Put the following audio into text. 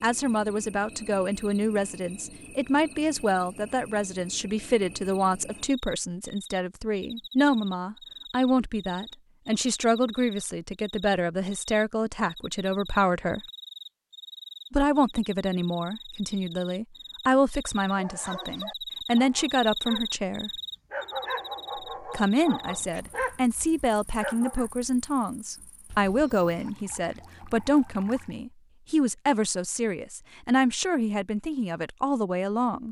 As her mother was about to go into a new residence, it might be as well that that residence should be fitted to the wants of 2 persons instead of 3. "No, Mamma, I won't be that." And she struggled grievously to get the better of the hysterical attack which had overpowered her. "But I won't think of it any more," continued Lily. "I will fix my mind to something." And then she got up from her chair. "Come in," I said, "and see Belle packing the pokers and tongs." "I will go in," he said, "but don't come with me." He was ever so serious, and I'm sure he had been thinking of it all the way along.